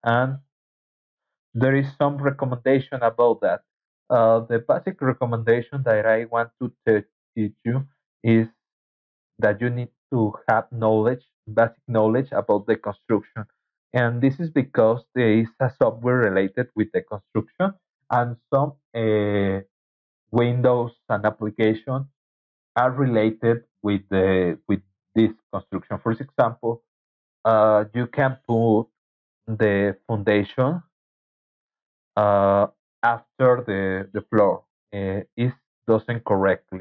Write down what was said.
and there is some recommendation about that. The basic recommendation that I want to teach you is that you need to have basic knowledge about the construction. And this is because there is a software related with the construction, and some Windows and applications are related with this construction. For example, you can put the foundation after the floor is doesn't correctly.